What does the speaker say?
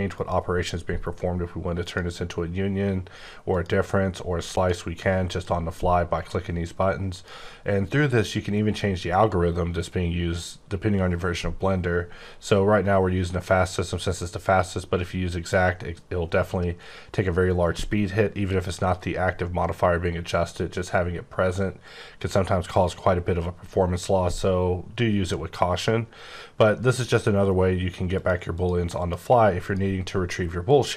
what operation is being performed. If we want to turn this into a union or a difference or a slice, we can just on the fly by clicking these buttons. And through this, you can even change the algorithm that's being used depending on your version of Blender. So right now we're using the fast system since it's the fastest, but if you use exact, it'll definitely take a very large speed hit, even if it's not the active modifier being adjusted. Just having it present can sometimes cause quite a bit of a performance loss, so do use it with caution. But this is just another way you can get back your booleans on the fly if you're needing to retrieve your bullshit.